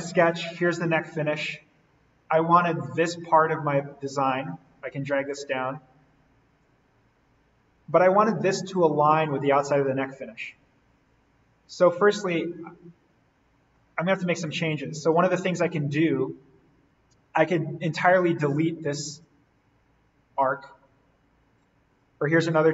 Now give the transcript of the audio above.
sketch. Here's the neck finish. I wanted this part of my design. I can drag this down. But I wanted this to align with the outside of the neck finish. So firstly, I'm going to have to make some changes. So one of the things I can do, I could entirely delete this arc. Or here's another